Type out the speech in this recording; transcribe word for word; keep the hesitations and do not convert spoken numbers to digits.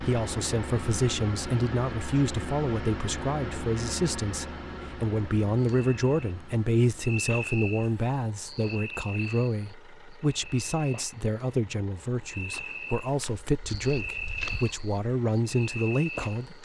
He also sent for physicians and did not refuse to follow what they prescribed for his assistance, and went beyond the river Jordan and bathed himself in the warm baths that were at Kaliroe, which, besides their other general virtues, were also fit to drink, which water runs into the lake called